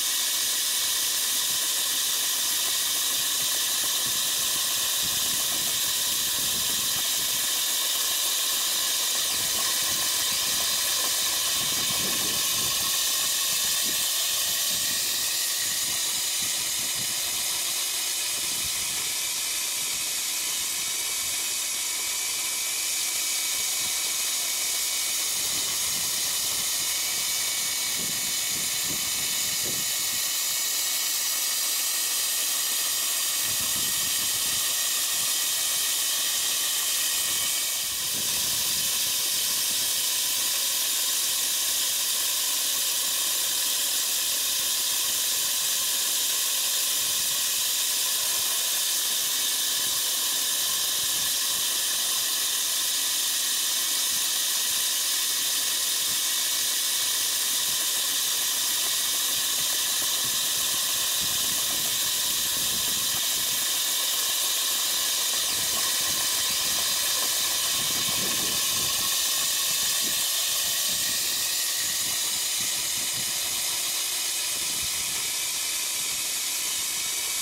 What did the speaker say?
(no speech)